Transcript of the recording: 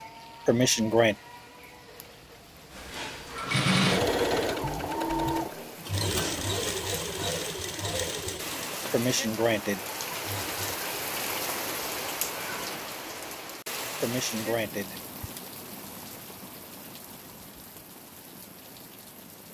Permission granted. Permission granted. Permission granted.